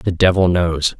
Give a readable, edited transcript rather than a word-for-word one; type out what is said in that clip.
The devil knows.